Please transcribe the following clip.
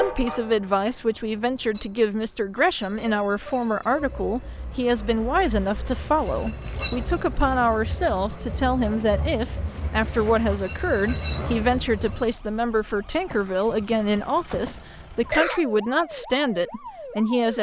One piece of advice which we ventured to give Mr. Gresham in our former article, he has been wise enough to follow. We took upon ourselves to tell him that if, after what has occurred, he ventured to place the member for Tankerville again in office, the country would not stand it, and he has